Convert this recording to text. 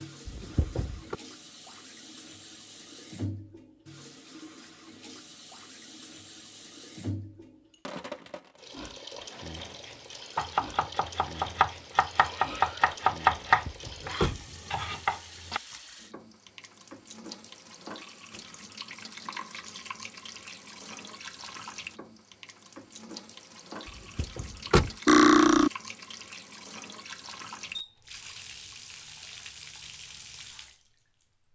(no speech)